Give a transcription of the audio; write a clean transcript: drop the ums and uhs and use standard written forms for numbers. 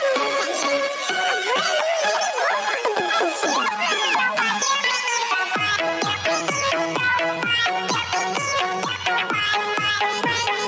(no speech)